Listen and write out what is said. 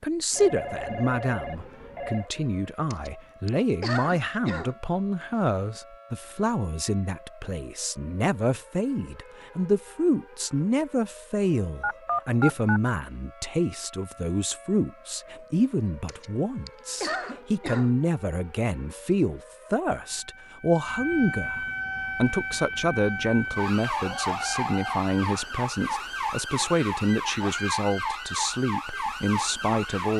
Consider then, madame, continued I, laying my hand upon hers, the flowers in that place never fade, and the fruits never fail. And if a man taste of those fruits, even but once, he can never again feel thirst or hunger. And took such other gentle methods of signifying his presence as persuaded him that she was resolved to sleep in spite of all